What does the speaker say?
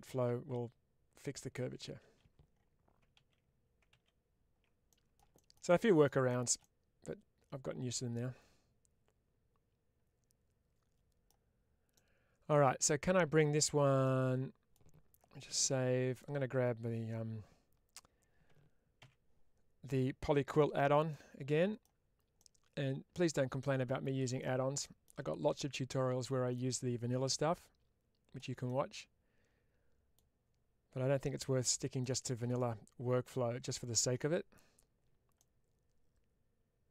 flow will fix the curvature. So a few workarounds, but I've gotten used to them now. All right, so can I bring this one, just save, I'm going to grab the Polyquilt add-on again. And please don't complain about me using add-ons. I got lots of tutorials where I use the vanilla stuff, which you can watch. But I don't think it's worth sticking just to vanilla workflow just for the sake of it.